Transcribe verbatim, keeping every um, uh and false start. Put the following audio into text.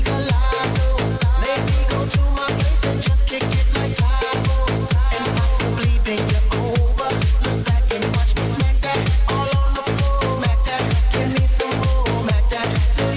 (no speech)